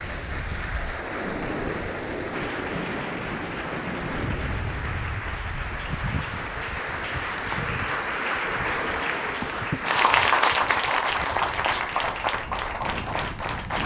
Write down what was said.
(no speech)